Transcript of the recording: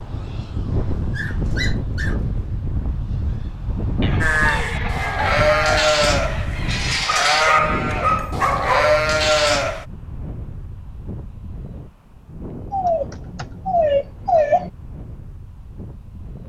(no speech)